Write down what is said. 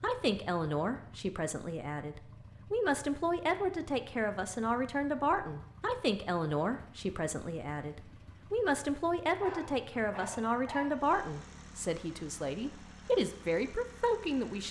I think, Eleanor, she presently added, we must employ Edward to take care of us in our return to Barton. I think, Eleanor, she presently added, we must employ Edward to take care of us in our return to Barton, said he to his lady. It is very provoking that we should